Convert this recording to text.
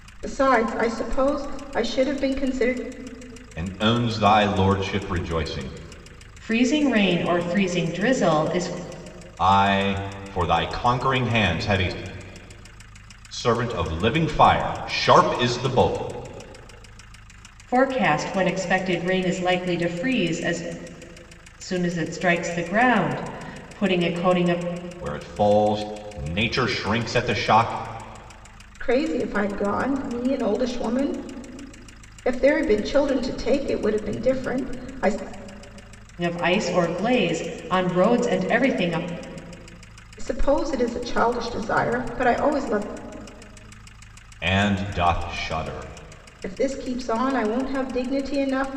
Besides, I suppose I should have been considered. And owns thy lordship rejoicing. Freezing rain or freezing drizzle is. I, for thy conquering hands heavy, servant of living fire, sharp is the bolt. Forecast when expected rain is likely to freeze as soon as it strikes the ground, putting a coating of. Where it falls, nature shrinks at the shock. Crazy if I'd gone, me, an oldish woman. If there had been children to take, it would have been different. Of ice or glaze on roads and everything up. I suppose it is a childish desire, but I always love it. And doth shudder. If this keeps on, I won't have dignity enough